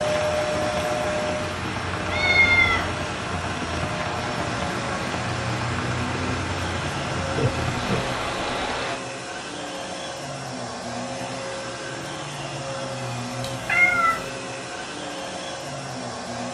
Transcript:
(no speech)